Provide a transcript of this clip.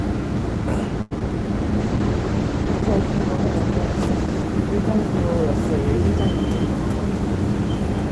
(no speech)